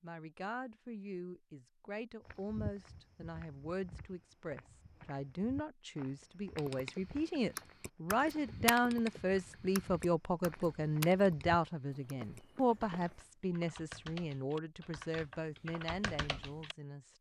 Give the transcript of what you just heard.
My regard for you is greater almost than I have words to express, but I do not choose to be always repeating it. Write it down in the first leaf of your pocketbook and never doubt of it again. Or perhaps be necessary in order to preserve both men and angels in a